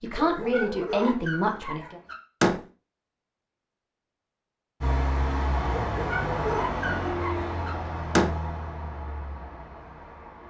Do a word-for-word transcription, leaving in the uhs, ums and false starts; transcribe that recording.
You can't really do anything much when it gets...